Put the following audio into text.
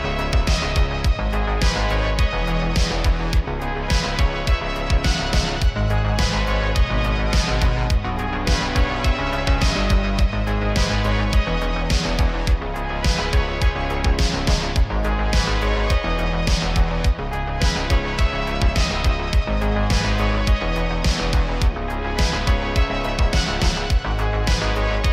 (no speech)